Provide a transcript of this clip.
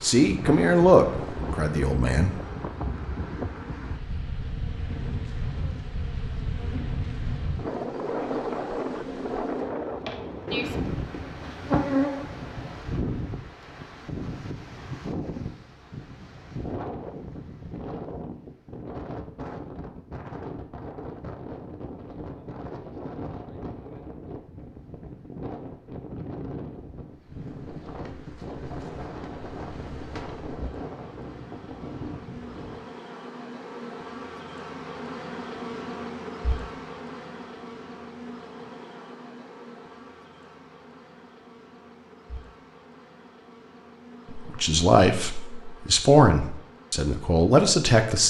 "See, come here and look," cried the old man. "Which is life, is foreign," said Nicole. "Let us attack the